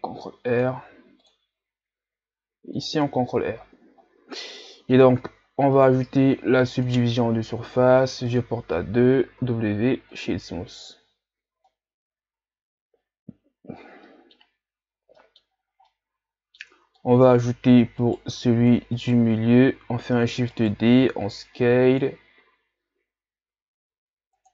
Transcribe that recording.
CTRL R. Ici on CTRL R. Et donc on va ajouter la subdivision de surface. Je porte à 2, W, Shade Smooth. On va ajouter pour celui du milieu, on fait un Shift D, on scale.